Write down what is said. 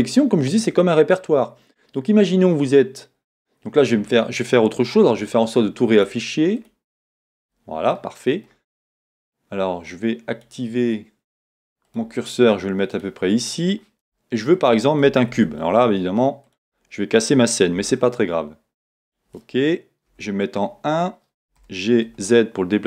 Comme je dis, c'est comme un répertoire. Donc imaginons que vous êtes... Donc là, je vais faire autre chose. Alors je vais faire en sorte de tout réafficher. Voilà, parfait. Alors je vais activer mon curseur, je vais le mettre à peu près ici. Et je veux par exemple mettre un cube. Alors là, évidemment, je vais casser ma scène, mais c'est pas très grave. Ok, je vais mettre en 1, G, Z pour le déplacer.